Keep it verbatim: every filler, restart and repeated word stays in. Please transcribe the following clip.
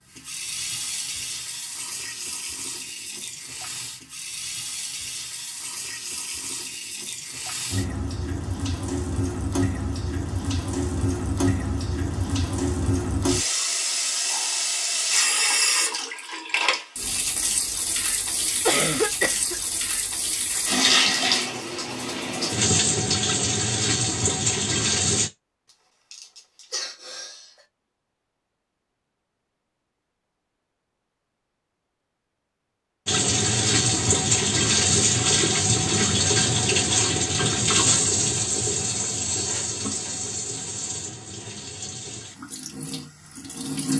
(no speech)